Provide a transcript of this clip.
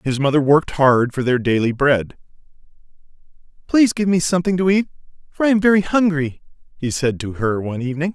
His mother worked hard for their daily bread. "Please give me something to eat, for I am very hungry," he said to her one evening.